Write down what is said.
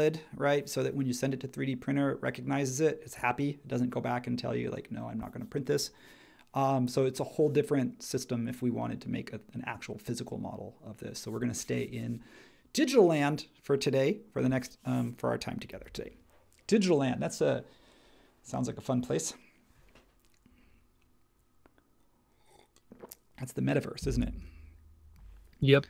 right? So that when you send it to 3D printer, it recognizes it, it's happy. It doesn't go back and tell you like, no, I'm not going to print this. So it's a whole different system if we wanted to make an actual physical model of this. So we're going to stay in digital land for today, for the next, for our time together today. Digital land, sounds like a fun place. That's the metaverse, isn't it? Yep.